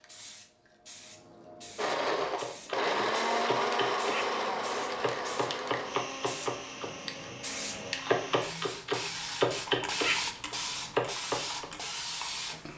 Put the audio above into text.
(no speech)